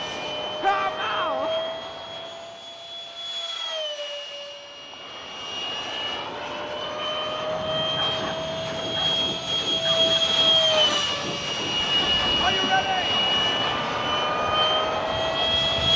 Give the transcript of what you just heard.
Come on. Are you ready?